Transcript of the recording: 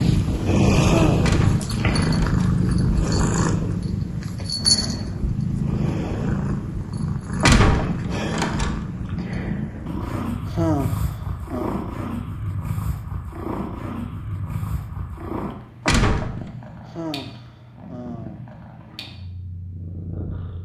(no speech)